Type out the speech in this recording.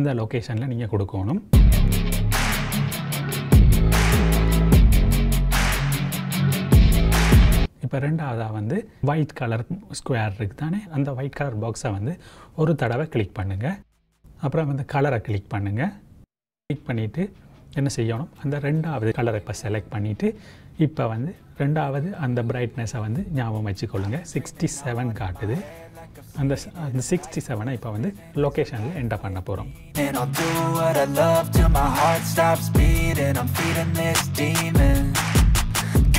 இந்த லொகேஷன்ல நீங்க கொடுக்கணும். இப்போ ரெண்டாவதா வந்து ஒயிட் கலர் ஸ்கொயர் இருக்கு தானே, அந்த ஒயிட் கலர் பாக்ஸை வந்து ஒரு தடவை கிளிக் பண்ணுங்க. அப்புறம் வந்து கலரை கிளிக் பண்ணுங்க. கிளிக் பண்ணிட்டு என்ன செய்யணும், அந்த ரெண்டாவது கலரை இப்போ செலக்ட் பண்ணிட்டு இப்போ வந்து ரெண்டாவது அந்த பிரைட்னஸை வந்து ஞாபகம் வச்சுக்கொள்ளுங்க. 67 காட்டுது. அந்த 67 இப்போ வந்து லொகேஷனில் என்டர் பண்ண போகிறோம்.